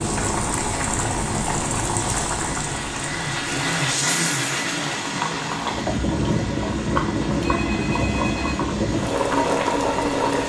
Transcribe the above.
(no speech)